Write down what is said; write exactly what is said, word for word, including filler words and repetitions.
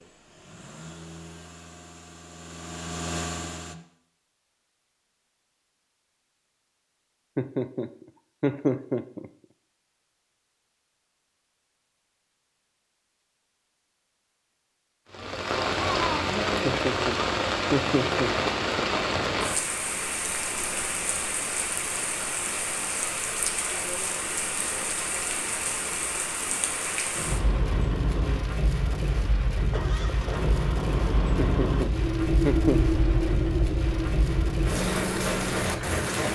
(no speech)